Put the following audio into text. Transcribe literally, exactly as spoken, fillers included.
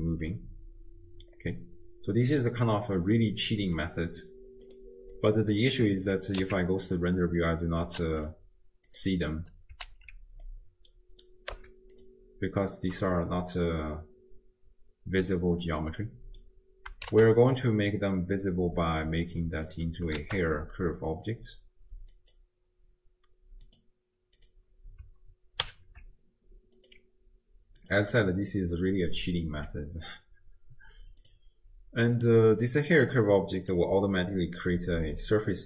moving. Okay, so this is a kind of a really cheating method. But the issue is that if I go to the render view, I do not uh, see them, because these are not uh, visible geometry. We're going to make them visible by making that into a hair curve object. As I said, this is really a cheating method. And uh, this hair curve object will automatically create a surface